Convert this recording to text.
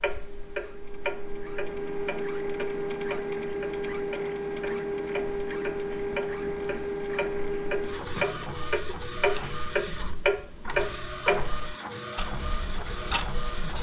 (no speech)